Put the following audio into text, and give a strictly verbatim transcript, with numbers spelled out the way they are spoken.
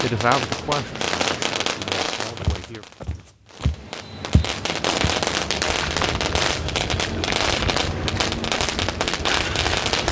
It is out of the question. All the way here.